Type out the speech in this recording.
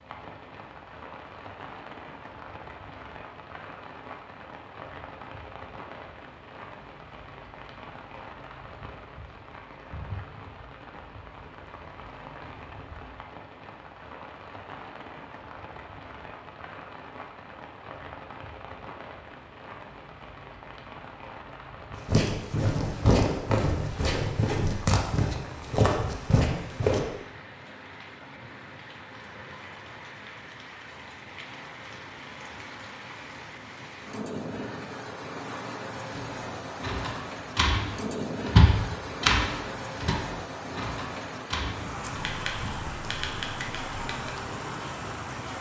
(no speech)